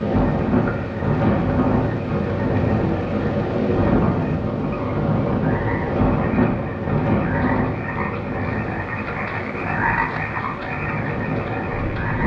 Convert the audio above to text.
(no speech)